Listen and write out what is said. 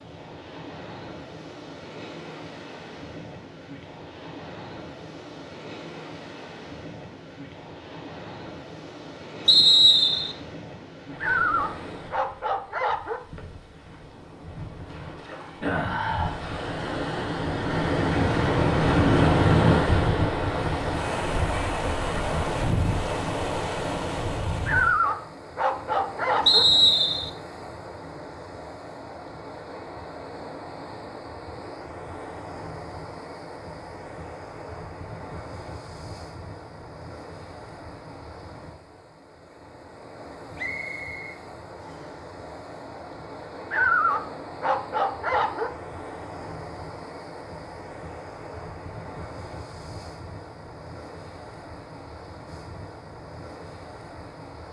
(no speech)